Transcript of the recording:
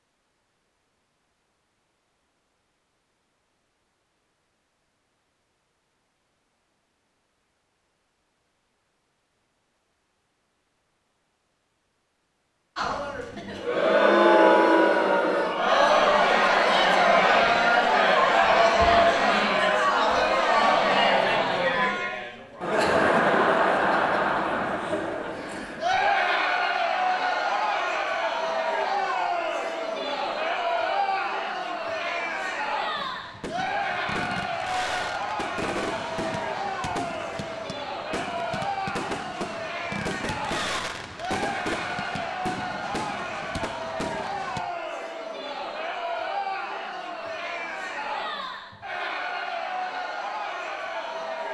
(no speech)